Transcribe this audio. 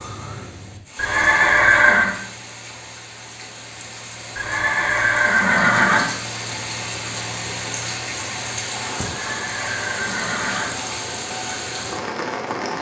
(no speech)